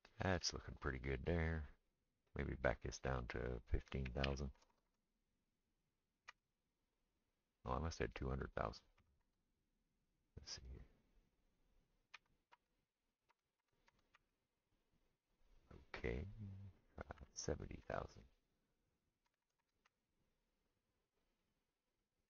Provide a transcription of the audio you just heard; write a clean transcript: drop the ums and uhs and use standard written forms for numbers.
That's looking pretty good there. Maybe back this down to 15,000. Oh, I must have said 200,000. Let's see here. Okay, 70,000.